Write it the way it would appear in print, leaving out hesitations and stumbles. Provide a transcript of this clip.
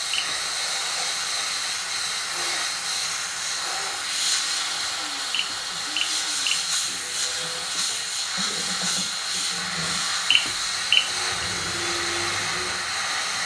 (no speech)